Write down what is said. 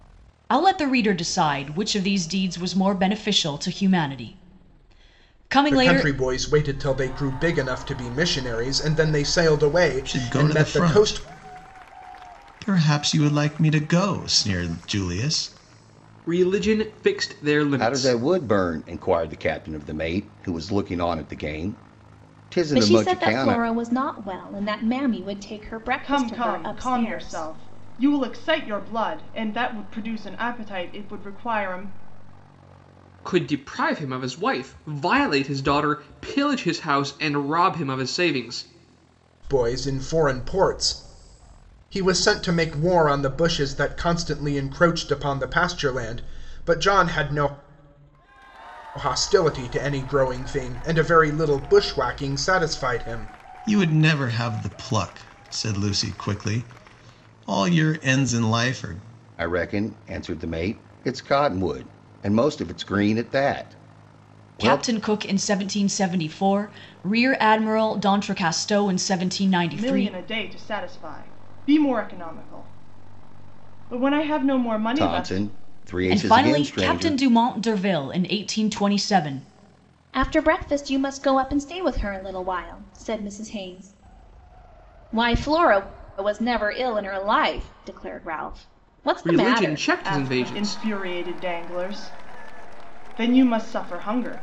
I'll let the reader decide which of these deeds was more beneficial to humanity. The country boys waited till they grew big enough to be missionaries, and then they sailed away and met the coast. Perhaps you would like me to go, sneered Julius. Religion fixed their limits. How does that wood burn? Inquired the captain of the mate, who was looking on at the game. But she said that Flora was not well, and that Mammy would take her breakfast to her upstairs. Calm yourself. You will excite your blood, and that would produce an appetite it would require him. Could deprive him of his wife, violate his daughter, pillage his house, and rob him of his savings. Boys in foreign ports. He was sent to make war on the bushes that constantly encroached upon the pasture land, but John had no hostility to any growing thing, and a very little bushwhacking satisfied him. You would never have the pluck, said Lucy quickly. All your ends in life are... I reckon, answered the mate. It's cottonwood, and most of it's green at that. Captain Cook in 1774, Rear Admiral d'Entrecasteaux in 1793... $1 million a day to satisfy. Be more economical. But when I have no more money Thompson, left... 3 aces and finally, again, Captain Dumont d'Urville in 1827. After breakfast you must go up and stay with her a little while, said Mrs. Haynes. Why, Flora was never ill in her life, declared Ralph. What's the matter? Religion checked his invasions. Infuriated danglers. Then you must suffer hunger.